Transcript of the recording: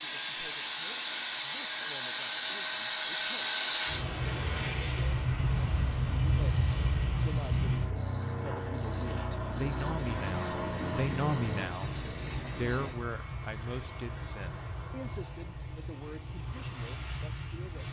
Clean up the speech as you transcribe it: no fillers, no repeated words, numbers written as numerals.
July 26th, 1788. They gnaw me now, they gnaw me now, there where I most did sin. He insisted that the word conditional must be omitted.